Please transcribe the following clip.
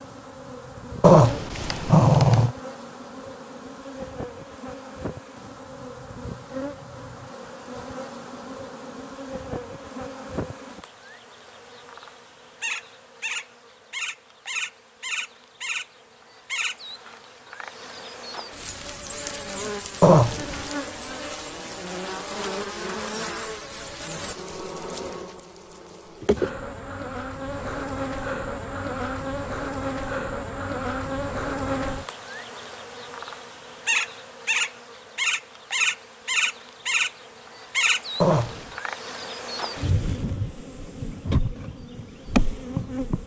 (no speech)